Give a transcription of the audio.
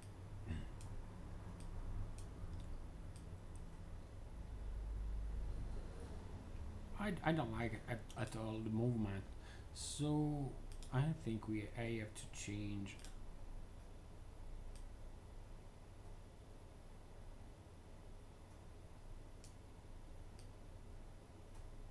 I don't like it at all, the movement. So I think I have to change.